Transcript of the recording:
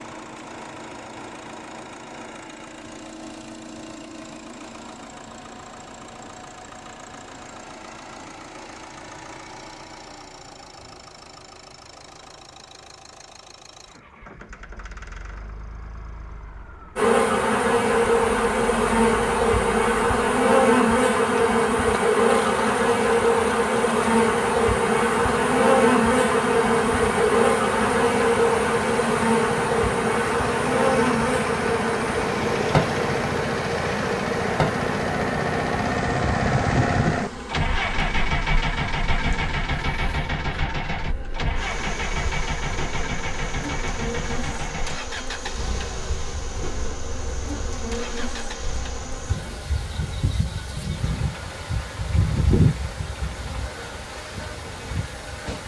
(no speech)